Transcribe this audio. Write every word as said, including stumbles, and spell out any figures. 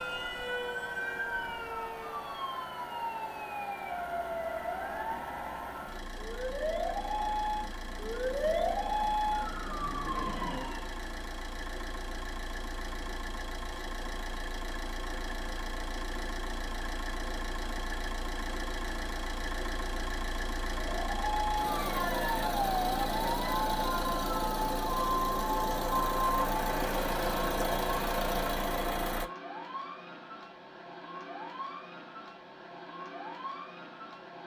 (no speech)